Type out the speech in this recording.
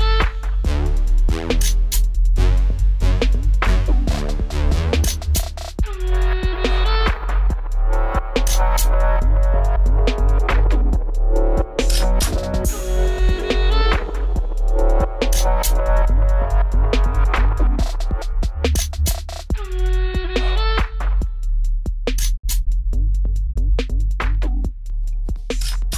(no speech)